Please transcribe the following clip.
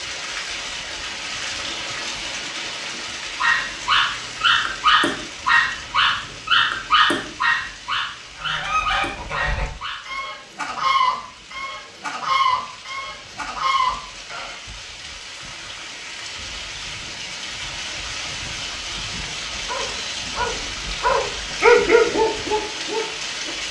(no speech)